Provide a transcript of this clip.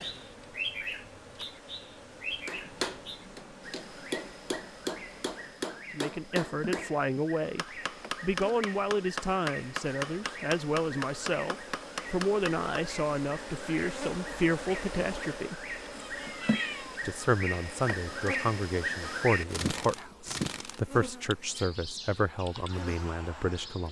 Make an effort at flying away. "Be gone while it is time," said others, as well as myself, for more than I saw enough to fear some fearful catastrophe. A sermon on Sunday to a congregation of 40 in the courthouse, the first church service ever held on the mainland of British Columbia.